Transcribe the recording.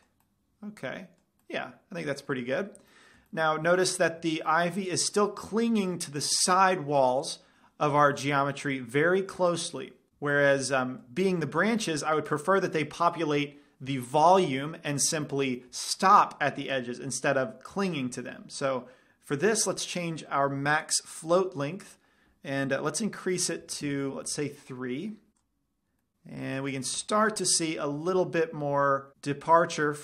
Okay, yeah, I think that's pretty good. Now notice that the ivy is still clinging to the side walls of our geometry very closely. Whereas being the branches, I would prefer that they populate the volume and simply stop at the edges instead of clinging to them. So for this, let's change our max float length and let's increase it to, let's say 3. And we can start to see a little bit more departure